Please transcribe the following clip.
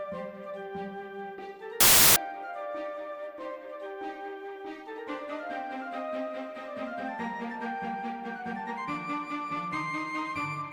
(no speech)